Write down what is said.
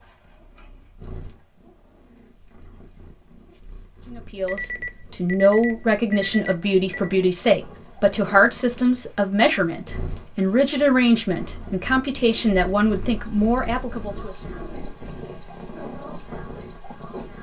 Appeals to no recognition of beauty for beauty's sake, but to hard systems of measurement and rigid arrangement and computation that one would think more applicable to a certain